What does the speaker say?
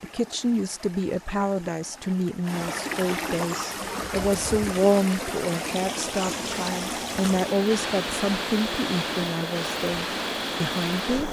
The kitchen used to be a paradise to me in those old days. It was so warm to a half-starved child, and I always got something to eat when I was there. Behind me,